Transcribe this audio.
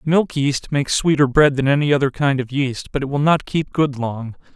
Milk yeast makes sweeter bread than any other kind of yeast, but it will not keep good long.